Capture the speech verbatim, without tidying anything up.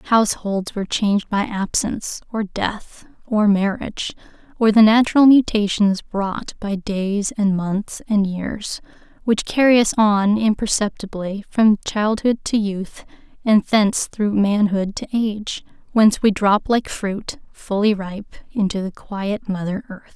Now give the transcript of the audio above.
Households were changed by absence, or death, or marriage, or the natural mutations brought by days and months and years, which carry us on imperceptibly from childhood to youth, and thence through manhood to age, whence we drop like fruit, fully ripe, into the quiet Mother Earth.